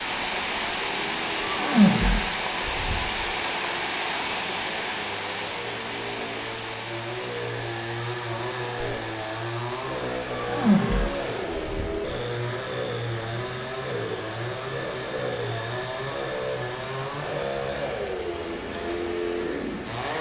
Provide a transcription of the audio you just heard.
(no speech)